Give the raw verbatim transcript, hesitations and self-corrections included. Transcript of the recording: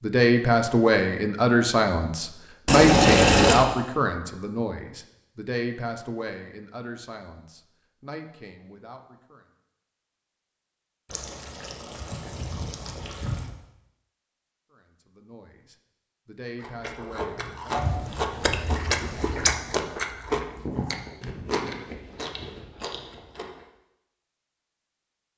The day passed away in utter silence. Night came without recurrence of the noise. The day passed away in utter silence. Night came without recurrence. of the noise. The day passed away.